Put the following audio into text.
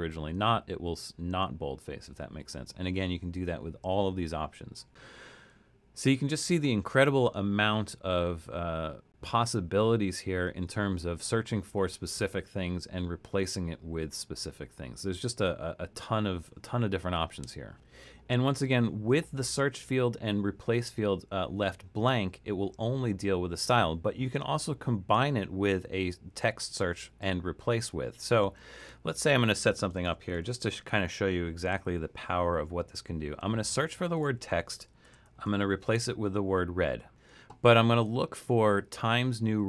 originally not, it will not boldface, if that makes sense. And again, you can do that with all of these options. So you can just see the incredible amount of possibilities here in terms of searching for specific things and replacing it with specific things. There's just a ton of different options here. And once again, with the search field and replace field left blank, it will only deal with a style, but you can also combine it with a text search and replace with. So let's say I'm going to set something up here just to kind of show you exactly the power of what this can do. I'm going to search for the word text. I'm going to replace it with the word red, but I'm going to look for Times New